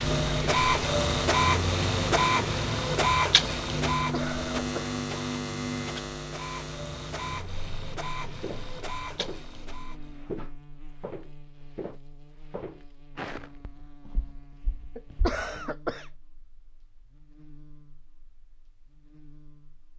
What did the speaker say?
(no speech)